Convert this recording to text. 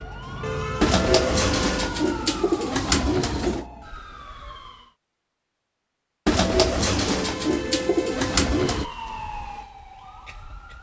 (no speech)